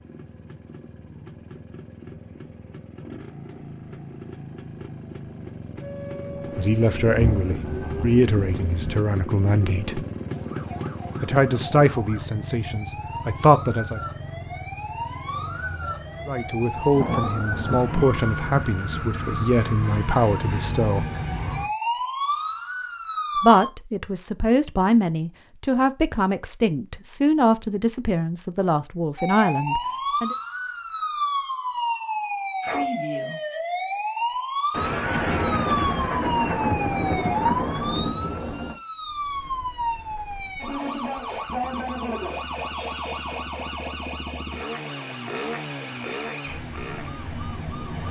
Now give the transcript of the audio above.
But he left her angrily, reiterating his tyrannical mandate. I tried to stifle these sensations. I thought that as I tried to withhold from him the small portion of happiness which was yet in my power to bestow. But it was supposed by many to have become extinct soon after the disappearance of the last wolf in Ireland. Preview.